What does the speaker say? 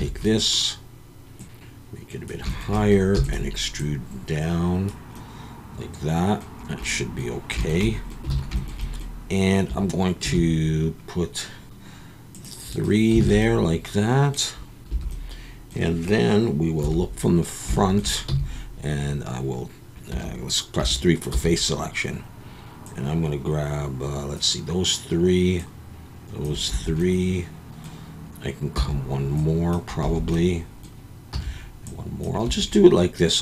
Take this, make it a bit higher, and extrude down like that. That should be okay. And I'm going to put 3 there like that. And then we will look from the front, and I will let's press 3 for face selection. And I'm going to grab, let's see, those 3. I can come one more probably. One more. I'll just do it like this.